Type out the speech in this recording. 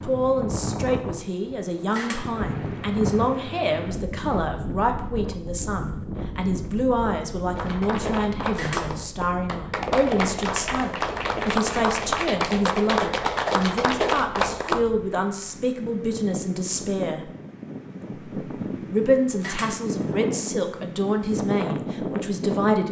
Tall and straight was he as a young pine, and his long hair was the colour of ripe wheat in the sun, and his blue eyes were like the Northland heavens on a starry night. Odin stood silent, with his face turned to his beloved, and within his heart was filled with unspeakable bitterness and despair. Ribbons and tassels of red silk adorned his mane, which was divided